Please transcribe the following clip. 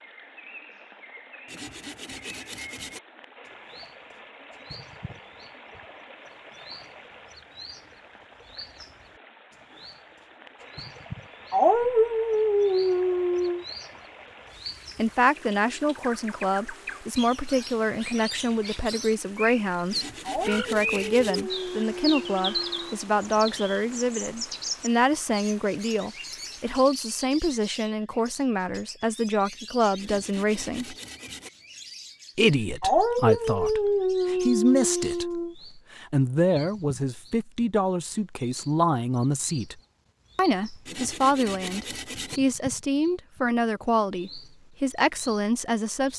In fact, the National Coursing Club is more particular in connection with the pedigrees of greyhounds being correctly given than the Kennel Club is about dogs that are exhibited, and that is saying a great deal. It holds the same position in coursing matters as the Jockey Club does in racing. Idiot, I thought. He's missed it. And there was his $50 suitcase lying on the seat. China is fatherland. He is esteemed for another quality. His excellence as a